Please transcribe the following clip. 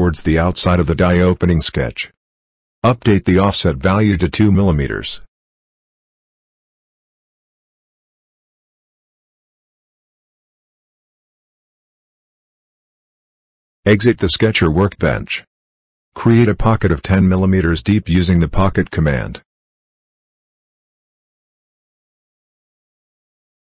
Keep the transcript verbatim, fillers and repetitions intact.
towards the outside of the die opening sketch. Update the offset value to two millimeters. Exit the sketch or workbench. Create a pocket of ten millimeters deep using the pocket command.